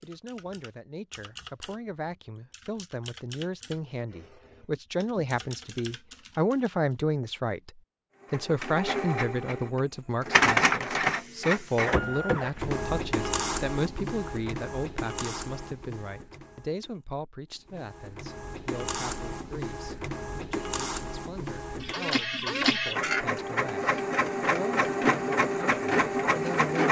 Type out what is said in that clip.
It is no wonder that nature, abhorring a vacuum, fills them with the nearest thing handy, which generally happens to be, "I wonder if I am doing this right." And so fresh and vivid are the words of Mark's gospel, so full of little natural touches, that most people agree that old Papias must have been right. The days when Paul preached at Athens, the old capital of Greece, Egypt reached its splendor, and power of the people passed away.